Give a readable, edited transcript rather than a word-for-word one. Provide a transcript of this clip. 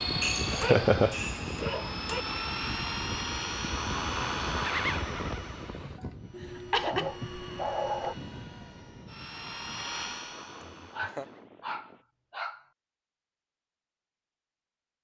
(no speech)